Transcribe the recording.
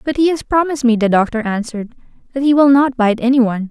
But he has promised me," the doctor answered, "that he will not bite anyone."